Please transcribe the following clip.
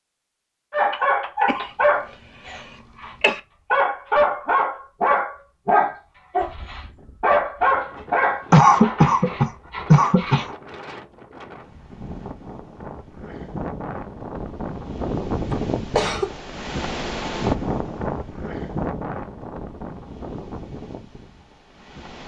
(no speech)